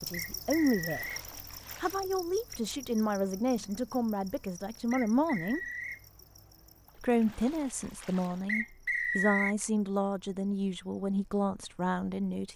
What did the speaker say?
It is the only way. Have I your leave to shoot in my resignation to Comrade Bickersdyke tomorrow morning? Grown thinner since the morning. His eyes seemed larger than usual when he glanced round and noticed